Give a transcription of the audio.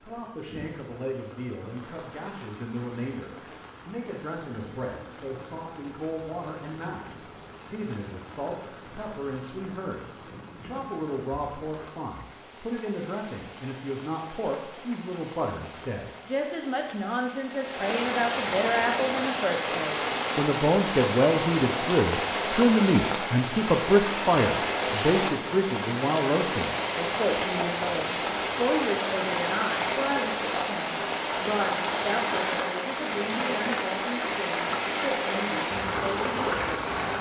Cut off the shank of a leg of veal and cut gashes into the remainder. Make a dressing of bread, so soft in cold water and mash. Season it with salt, pepper, and sweet herbs. Chop a little raw pork fine. Put it in the dressing, and if you have not pork, use a little butter instead. Just as much nonsense as praying about the bitter apples in the first place. When the bones get well heated through, trim the meat and keep a brisk fire. Baste it frequently while roasting. Of 14 years old. 4 years older than I, for I was 16. Rod, thou first with a green hair and a golden skin, sit in the slowly